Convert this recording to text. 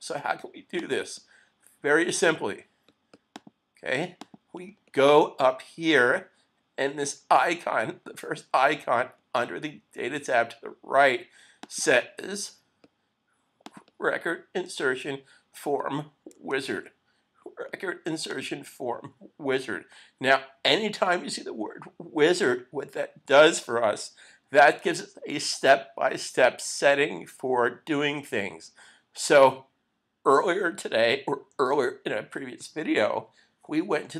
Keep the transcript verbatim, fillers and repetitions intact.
So how can we do this? Very simply, okay, we go up here, and this icon, the first icon under the Data tab to the right, says Record Insertion Form Wizard. Record Insertion Form Wizard. Now, anytime you see the word wizard, what that does for us, that gives us a step-by-step setting for doing things. So earlier today, or earlier in a previous video, we went to